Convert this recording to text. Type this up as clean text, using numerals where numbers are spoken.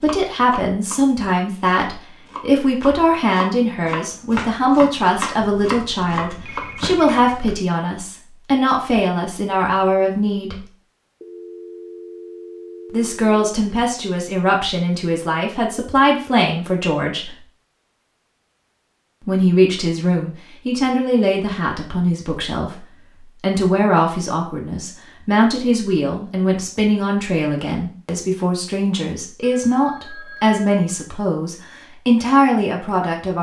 But it happens sometimes that, if we put our hand in hers with the humble trust of a little child, she will have pity on us and not fail us in our hour of need. This girl's tempestuous irruption into his life had supplied flame for George. When he reached his room, he tenderly laid the hat upon his bookshelf, and to wear off his awkwardness, mounted his wheel and went spinning on trail again. As before strangers is not, as many suppose, entirely a product of